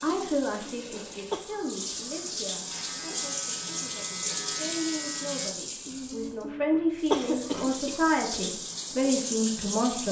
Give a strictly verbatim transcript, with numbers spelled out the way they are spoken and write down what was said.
I feel as if it could still live here, almost invisible, strangely with nobody, with no friendly feelings or society, very seemed to monster